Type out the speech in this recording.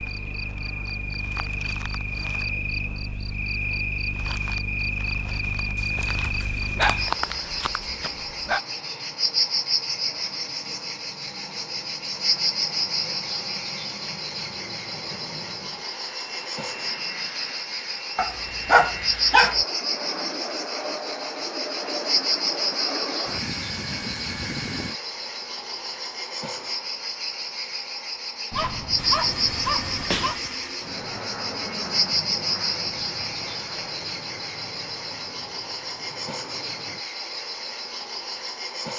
(no speech)